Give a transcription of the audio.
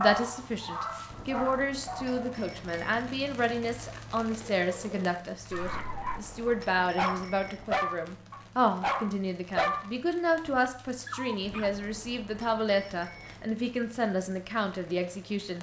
That is sufficient. Give orders to the coachman, and be in readiness on the stairs to conduct us to it. The steward bowed and was about to quit the room. "Oh," continued the Count, "be good enough to ask Pastrini if he has received the tavoletta, and if he can send us an account of the execution."